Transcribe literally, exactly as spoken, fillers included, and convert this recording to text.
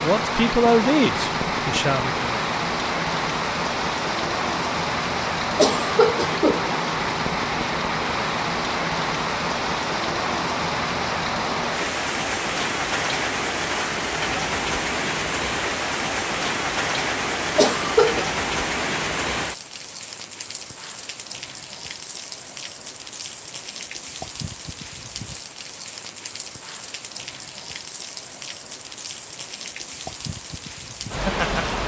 What people are these? He shouted.